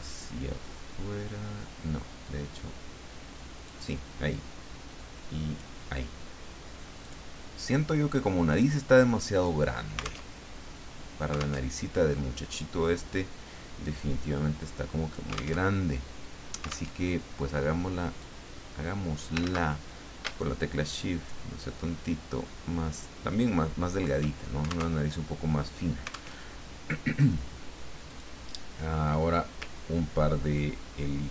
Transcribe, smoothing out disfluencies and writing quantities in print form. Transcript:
hacia afuera, no, de hecho, sí, ahí, y ahí. Siento yo que como nariz está demasiado grande para la naricita del muchachito este, definitivamente está como que muy grande. Así que pues hagámosla con la tecla Shift, no sé, tontito, también más delgadita, ¿no? Una nariz un poco más fina. Ahora un par de